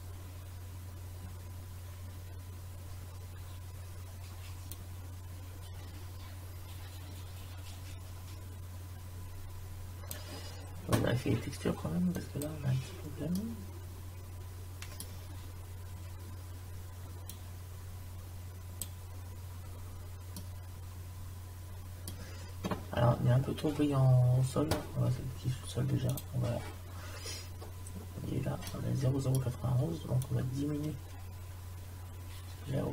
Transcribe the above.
والله في تكستشر قائمة بس لا ما عندي بروبلم. Alors il est un peu trop brillant au sol, on va s'appliquer sur le sol déjà, on va, et là on a 0,091 donc on va diminuer